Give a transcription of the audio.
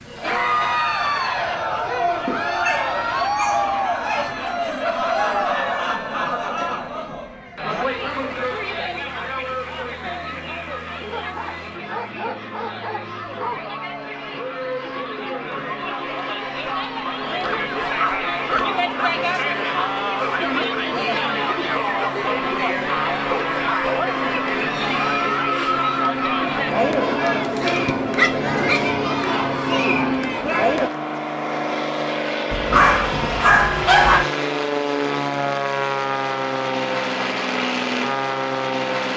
(no speech)